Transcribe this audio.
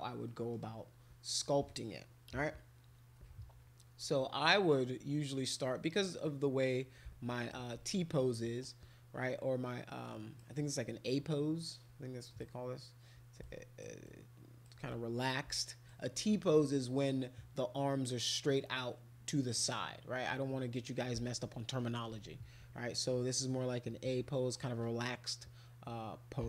I would go about sculpting it. All right. So I would usually start, because of the way my T-pose is, right? Or my, I think it's like an A-pose. I think that's what they call this. It's kind of relaxed. A T-pose is when the arms are straight out to the side, right? I don't want to get you guys messed up on terminology, right? So this is more like an A-pose, kind of a relaxed pose.